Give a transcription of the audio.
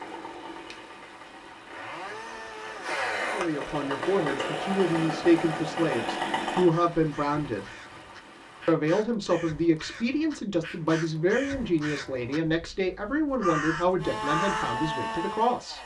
Upon your foreheads that you will be mistaken for slaves, who have been branded. He availed himself of the expedient suggested by this very ingenious lady, and next day everyone wondered how a dead man had found his way to the cross.